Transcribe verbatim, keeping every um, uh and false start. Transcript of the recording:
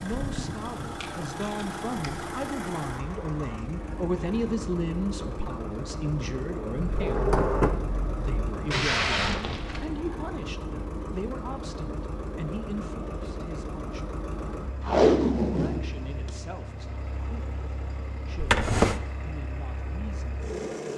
No scholar has gone from him either blind or lame, or with any of his limbs or powers injured or impaired. They were irregular, and he punished them. They were obstinate, and he enforced his punishment. Correction in itself is not good. Children need not reason.